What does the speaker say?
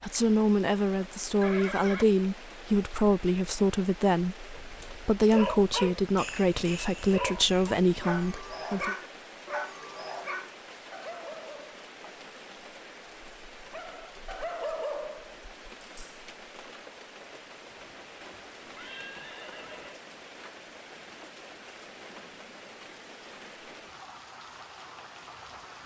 Had Sir Norman ever read the story of Aladdin, he would probably have thought of it then; but the young courtier did not greatly affect literature of any kind.